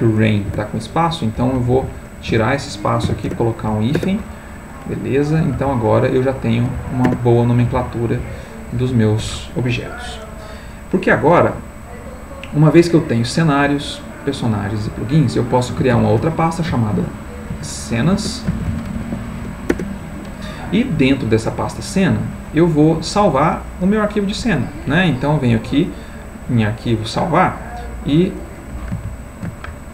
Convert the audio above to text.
rain está com espaço, então eu vou tirar esse espaço aqui, colocar um hífen, beleza? Então agora eu já tenho uma boa nomenclatura dos meus objetos. Porque agora, uma vez que eu tenho cenários, personagens e plugins, eu posso criar uma outra pasta chamada cenas. E dentro dessa pasta cena, eu vou salvar o meu arquivo de cena, né? Então eu venho aqui em arquivo salvar e